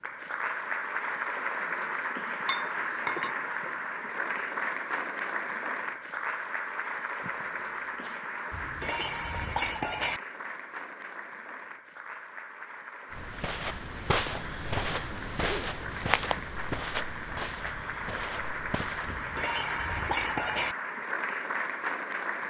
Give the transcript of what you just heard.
(no speech)